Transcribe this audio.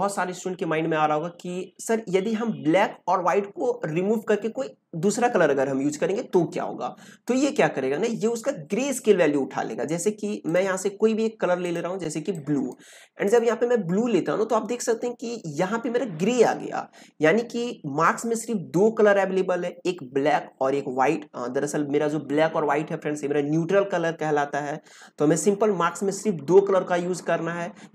बहुत सारे स्टूडेंट के माइंड में आ रहा होगा कि सर यदि हम ब्लैक और व्हाइट को रिमूव करके कोई दूसरा कलर अगर हम यूज करेंगे तो क्या होगा। तो ये क्या करेगा ना, ये उसका ग्रे स्केल वैल्यू उठा लेगा। जैसे कि मैं यहाँ से कोई भी एक कलर ले रहा हूँ, जैसे कि ब्लू, एंड जब यहाँ पे मैं ब्लू लेता हूँ तो आप देख सकते हैं कि यहाँ पे मेरा ग्रे आ गया, यानी कि मार्क्स में सिर्फ 2 कलर अवेलेबल है, एक ब्लैक और एक व्हाइट। दरअसल मेरा जो ब्लैक और व्हाइट है फ्रेंड्स, ये मेरा न्यूट्रल कलर कहलाता है। तो हमें सिंपल मार्क्स में सिर्फ 2 कलर का यूज करना है,